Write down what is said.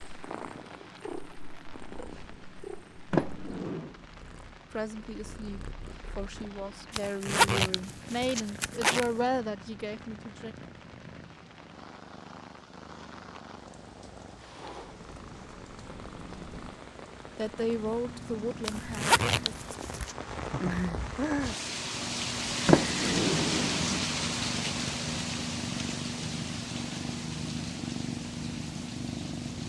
Presently asleep, for she was very weary. Maiden, it were well that ye gave me to drink. That they rode the woodland path.